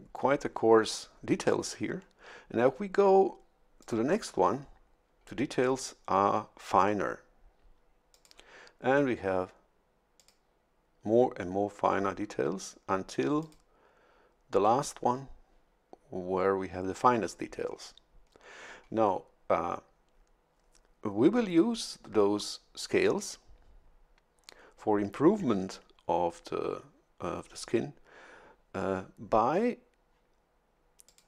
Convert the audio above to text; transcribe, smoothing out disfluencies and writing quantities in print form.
quite a coarse details here. And now if we go to the next one, the details are finer. And we have more and more finer details until the last one where we have the finest details. Now we will use those scales for improvement of the skin by